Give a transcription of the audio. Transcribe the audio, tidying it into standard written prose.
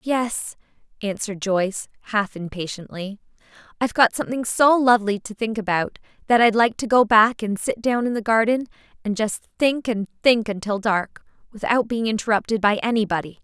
"Yes," answered Joyce, half impatiently. "I've got something so lovely to think about that I'd like to go back and sit down in the garden and just think and think until dark, without being interrupted by anybody."